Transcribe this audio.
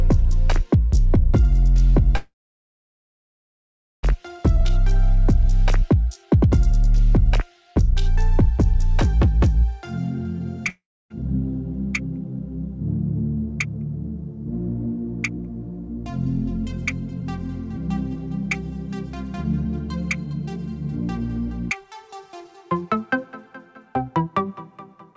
(no speech)